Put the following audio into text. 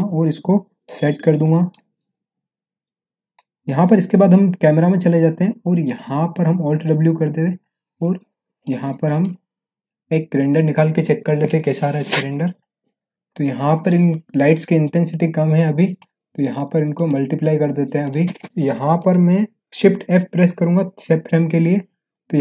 और इसको सेट कर दूंगा। यहाँ पर इसके बाद हम कैमरा में चले जाते हैं और यहाँ पर हम Alt W करते थे और यहाँ पर हम एक रेंडर निकाल के चेक कर लेते हैं कैसा आ रहा है इसका रेंडर। तो यहाँ पर इन लाइट्स की इंटेंसिटी कम है अभी, तो यहाँ पर इनको मल्टीप्लाई कर देते हैं। अभी यहाँ पर मैं Shift F प्रेस करूँगा शेप फ्रेम के लिए,